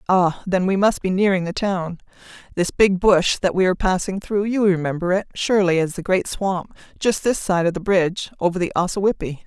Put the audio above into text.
Ah, then we must be nearing the town. This big bush that we are passing through, you remember it, surely, as the great swamp, just this side of the bridge, over the Ossawippi.